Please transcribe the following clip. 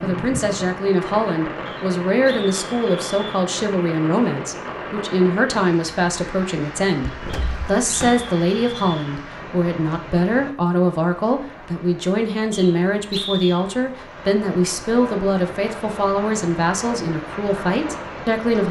The Princess Jacqueline of Holland was reared in the school of so-called chivalry and romance, which in her time was fast approaching its end. Thus says the Lady of Holland, were it not better, Otto of Arkle, that we join hands in marriage before the altar, than that we spill the blood of faithful followers and vassals in a cruel fight? Jacqueline of